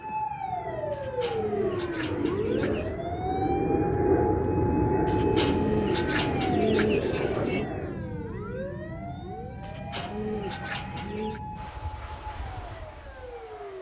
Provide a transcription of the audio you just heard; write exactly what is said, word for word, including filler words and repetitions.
(no speech)